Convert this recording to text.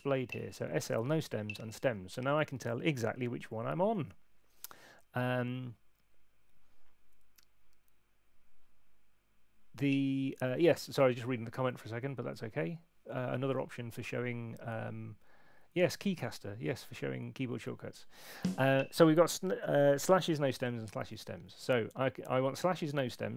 displayed here. So SL, no stems, and stems. So now I can tell exactly which one I'm on. Yes, sorry, just reading the comment for a second, but that's okay. Another option for showing, yes, Keycaster, yes, for showing keyboard shortcuts. So we've got slashes, no stems, and slashes, stems. So I want slashes, no stems.